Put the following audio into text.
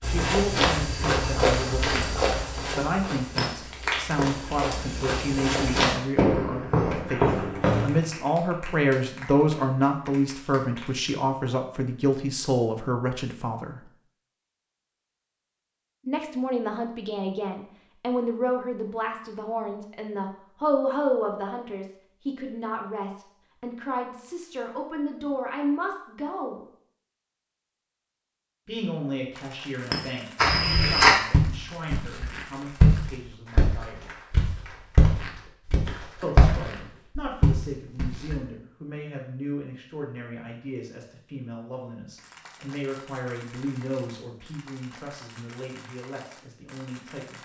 He will transmit the valuable truth. But I think that sound Protestant to a teenage nation every hour of faith. Amidst all her prayers, those are not the least fervent which she offers up for the guilty soul of her wretched father. Next morning the hunt began again, and when the roe heard the blast of the horns and the "ho, ho" of the hunters, he could not rest, and cried, "Sister, open the door, I must go." Being only a cashier in a bank, I knew nothing that enshrined her in the commonplace pages of my diary. So describe her, not for the sake of the New Zealander, who may have new and extraordinary ideas as to female loveliness, and may require a blue nose or pea-green tresses in the Lady Violette as the only type of